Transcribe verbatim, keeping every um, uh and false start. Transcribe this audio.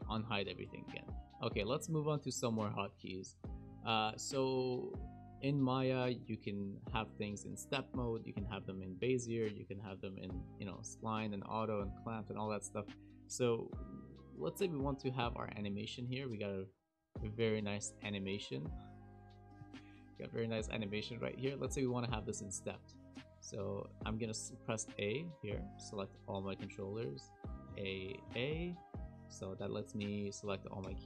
unhide everything again. Okay, let's move on to some more hotkeys. Uh, so in Maya, you can have things in step mode, you can have them in Bezier, you can have them in, you know, spline and auto and clamp and all that stuff. So let's say we want to have our animation here. We got a, a very nice animation. Got a very nice animation right here. Let's say we want to have this in stepped. So I'm gonna press A here, select all my controllers, A, A. So that lets me select all my